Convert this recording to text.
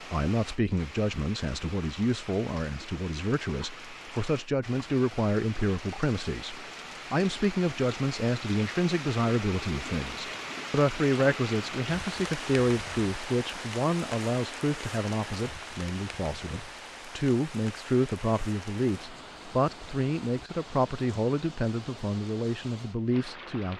I am not speaking of judgments as to what is useful or as to what is virtuous, for such judgments do require empirical premises. I am speaking of judgments as to the intrinsic desirability of things. For the prerequisites, we have to seek a theory of truth which, 1. allows truth to have an opposite, namely falsehood, 2. makes truth a property of beliefs, but 3. makes it a property wholly dependent upon the relation of the beliefs to outcome.